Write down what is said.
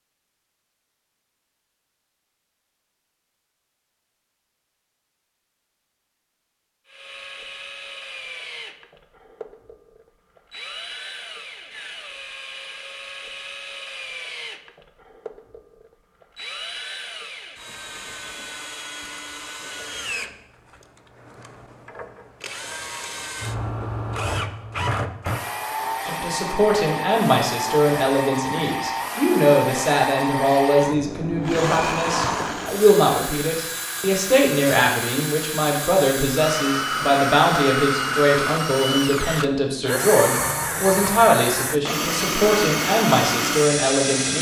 Supporting and my sister in Elegant's needs. You know the sad end of all Leslie's connubial happiness. I will not repeat it. The estate near Aberdeen, which my brother possesses by the bounty of his great uncle and dependent of Sir George, was entirely sufficient for supporting and my sister in Elegant's needs.